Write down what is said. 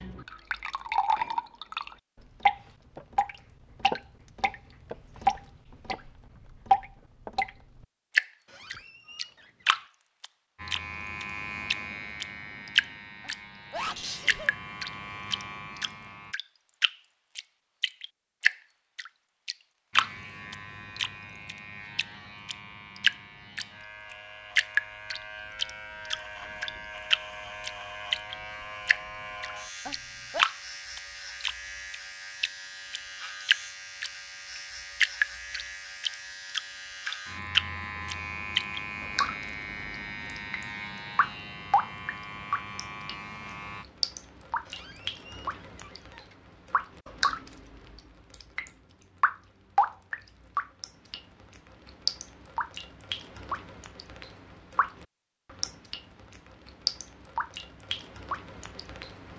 (no speech)